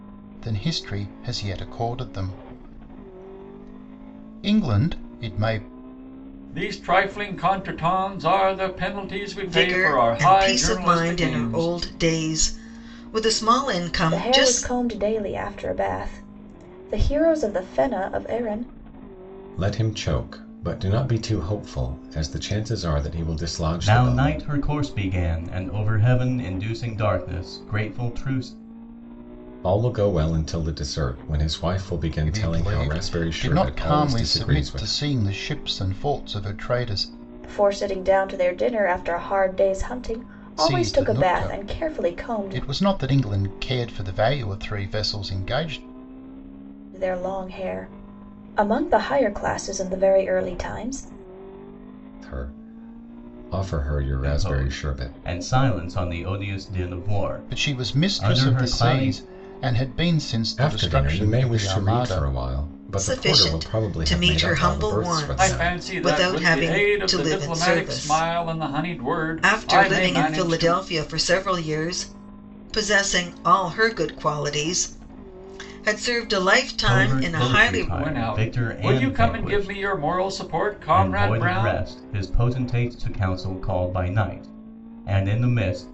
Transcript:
than history has yet accorded them. England, it may... These trifling contretemps are the penalties we pay for our high peace of mind in our old days. With a small income, the hair was combed daily after a bath. The heroes of the Fena of Erin. Let him choke, but do not be too hopeful, as the chances are that he will dislodge the bow. Now night her course began, and over heaven inducing darkness, grateful truce. All will go well until the dessert, when his wife will begin telling how Raspberry Sherbet always disagrees with. Did not calmly submit to seeing the ships and forts of her traders. Before sitting down to their dinner after a hard day's hunting, always took a bath and carefully combed. It was not that England cared for the value of 3 vessels engaged. Their long hair. Among the higher classes of the very early times. Offer her your raspberry sherbet. And silence on the odious din of war. But she was mistress of the seas, and had been since the destruction of the Armada. You may wish to read for a while, but the porter will probably have made up all the berths for the night. I fancy that without having to live in service. Smile and the honeyed word, after living in Philadelphia for several years, possessing all her good qualities, had served a lifetime in a highly... Will you come and give me your moral support, Comrade Brown? Rest, his potentates to council called by night, and in the midst